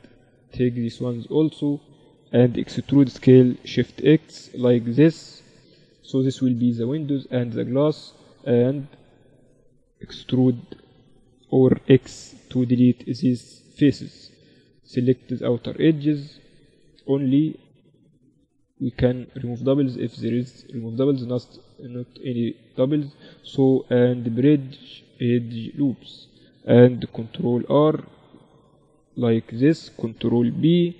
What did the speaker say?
take these ones also and extrude scale Shift X like this. So this will be the windows and the glass, and extrude or X to delete these faces. Select the outer edges only. We can remove doubles if there is remove doubles, not any doubles. So, and bridge edge loops and Control R like this, Control B,